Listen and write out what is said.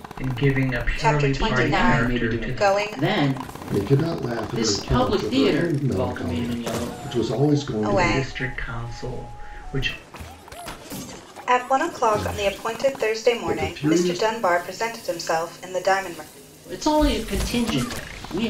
and giving a purely party character to going. Then, they could not laugh at this public theater, which was always going away. To the district council, which... At 1 o'clock on the appointed Thursday morning, Mr. Dunbar presented himself in the diamond room. It's only a contingent. We